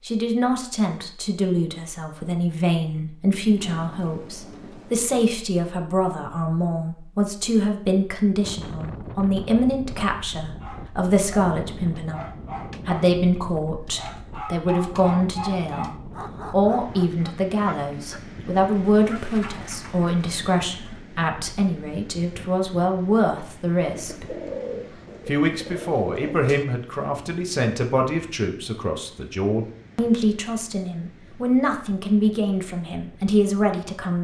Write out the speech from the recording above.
She did not attempt to delude herself with any vain and futile hopes. The safety of her brother Armand was to have been conditional on the imminent capture of the Scarlet Pimpernel. Had they been caught, they would have gone to jail, or even to the gallows, without a word of protest or indiscretion. At any rate, it was well worth the risk. A few weeks before, Ibrahim had craftily sent a body of troops across the Jordan. Blindly trust in him when nothing can be gained from him, and he is ready to come